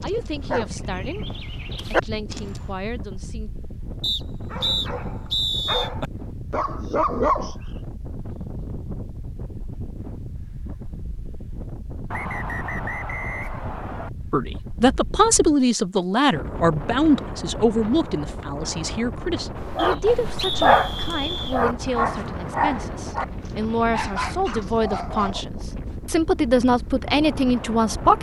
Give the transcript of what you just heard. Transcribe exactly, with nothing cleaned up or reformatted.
Are you thinking of starting? At length he inquired, on seeing... Bertie, that the possibilities of the latter are boundless is overlooked in the fallacies here criticized. A deed of such a kind will entail certain expenses, and lawyers are so devoid of conscience. Sympathy does not put anything into one's pocket.